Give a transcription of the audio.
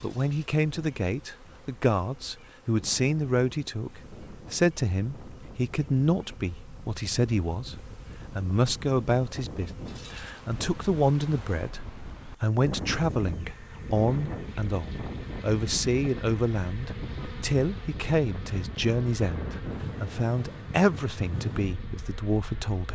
But when he came to the gate, the guards, who had seen the road he took, said to him he could not be what he said he was, and must go about his business, and took the wand and the bread, and went travelling on and on, over sea and over land, till he came to his journey's end, and found everything to be as the dwarf had told him.